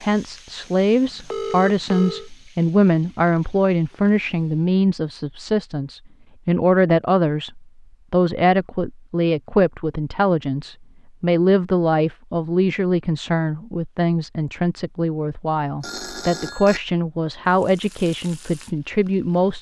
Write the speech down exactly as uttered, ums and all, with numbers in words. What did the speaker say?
Hence, slaves, artisans, and women are employed in furnishing the means of subsistence in order that others, those adequately equipped with intelligence, may live the life of leisurely concern with things intrinsically worthwhile. That the question was how education could contribute most